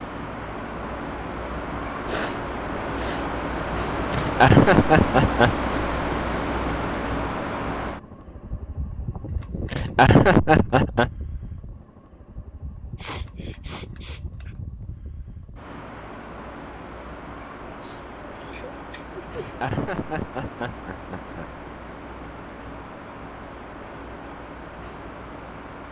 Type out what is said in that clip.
(no speech)